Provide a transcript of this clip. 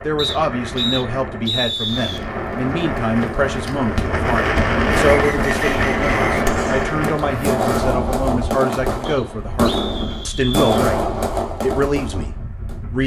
There was obviously no help to be had from them, and meantime the precious moments were flying. So with a disdainful grimace, I turned on my heels and set off alone as hard as I could go for the harbor. In Will, right? It relieves me.